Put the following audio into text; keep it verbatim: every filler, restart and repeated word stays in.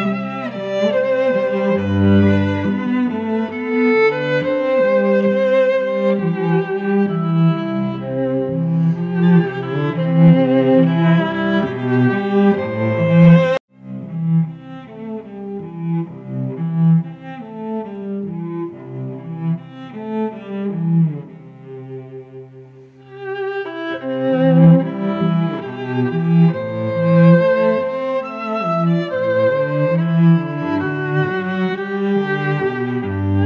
(no speech)